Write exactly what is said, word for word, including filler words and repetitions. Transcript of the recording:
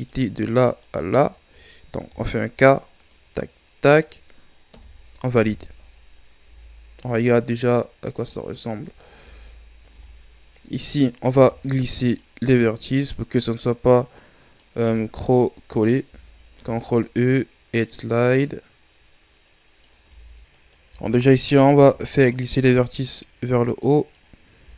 iter de là à là. Donc on fait un cas, tac, tac, on valide. On regarde déjà à quoi ça ressemble. Ici, on va glisser les vertices pour que ça ne soit pas euh, trop collé. contrôle E, Head Slide. Bon, déjà ici, on va faire glisser les vertices vers le haut.